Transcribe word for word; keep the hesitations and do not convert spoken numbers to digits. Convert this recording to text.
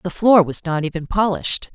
The floor was not even polished.